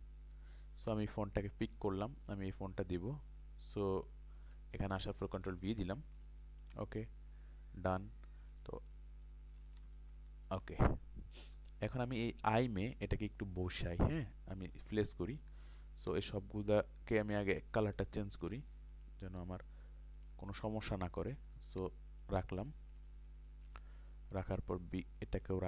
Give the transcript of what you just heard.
So আমি ফন্টটাকে pick করলাম, আমি এই ফন্টটা দিব। সো এখানে আসার পর কন্ট্রোল ভি দিলাম, ওকে ডান। তো ওকে, এখন আমি এই আইমে এটাকে একটু বসাই, হ্যাঁ আমি প্লেস করি। সো এই সবগুলোকে আমি আগে কালারটা চেঞ্জ করি যেন আমার কোনো সমস্যা না করে। সো রাখলাম, রাখার পর এটাকেও